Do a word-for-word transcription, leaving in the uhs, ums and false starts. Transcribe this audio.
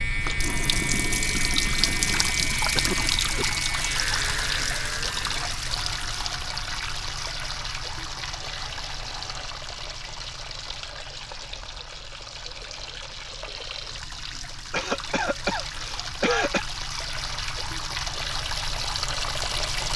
(no speech)